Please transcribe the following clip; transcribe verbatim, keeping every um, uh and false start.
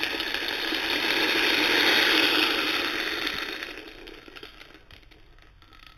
(no speech)